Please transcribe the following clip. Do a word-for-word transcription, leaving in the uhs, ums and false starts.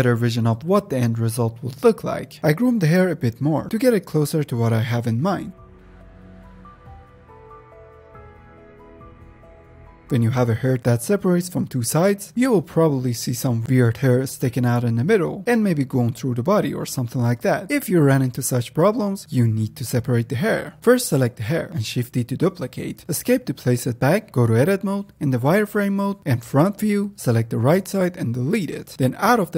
better vision of what the end result would look like, I groomed the hair a bit more to get it closer to what I have in mind. When you have a hair that separates from two sides, you will probably see some weird hair sticking out in the middle and maybe going through the body or something like that. If you run into such problems, you need to separate the hair. First, select the hair and Shift D to duplicate. Escape to place it back, go to edit mode, in the wireframe mode and front view, select the right side and delete it. Then out of the